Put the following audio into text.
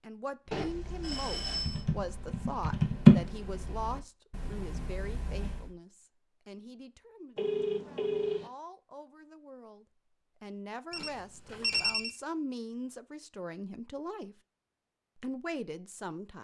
And what pained him most was the thought that he was lost through his very faithfulness, and he determined to travel all over the world and never rest till he found some means of restoring him to life, and waited some time.